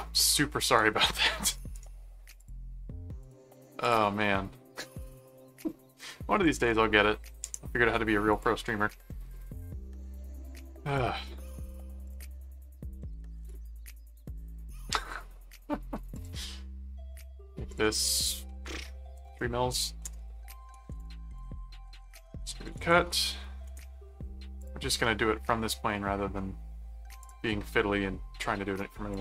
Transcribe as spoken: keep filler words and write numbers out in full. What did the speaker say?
super sorry about that. Oh, man. One of these days I'll get it. I'll figure out how to be a real pro streamer. Uh. Make this three mils. It's a good cut. We're just going to do it from this plane rather than being fiddly and trying to do it from anywhere.